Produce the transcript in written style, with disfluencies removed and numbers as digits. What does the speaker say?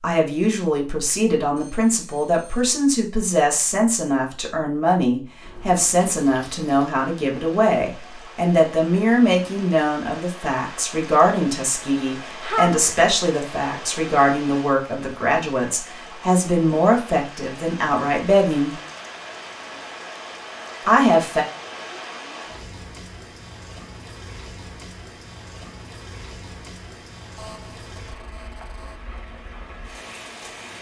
I have usually proceeded on the principle that persons who possess sense enough to earn money have sense enough to know how to give it away, and that the mere making known of the facts regarding Tuskegee, and especially the facts regarding the work of the graduates, has been more effective than outright begging. I have found